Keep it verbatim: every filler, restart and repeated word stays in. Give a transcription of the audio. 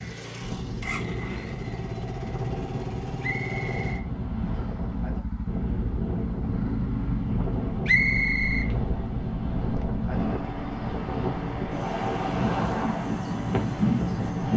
Attends, attends.